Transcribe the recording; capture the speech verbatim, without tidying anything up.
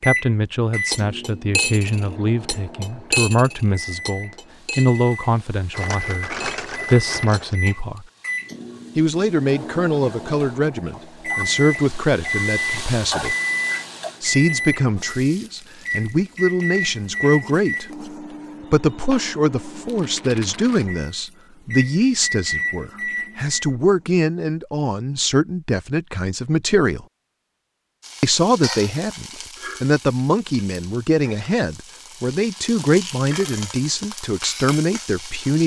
Captain Mitchell had snatched at the occasion of leave-taking to remark to Missus Gold, in a low confidential mutter, "This marks an epoch." He was later made colonel of a colored regiment and served with credit in that capacity. Seeds become trees, and weak little nations grow great. But the push or the force that is doing this, the yeast as it were, has to work in and on certain definite kinds of material. They saw that they hadn't, and that the monkey men were getting ahead. Were they too great-minded and decent to exterminate their puny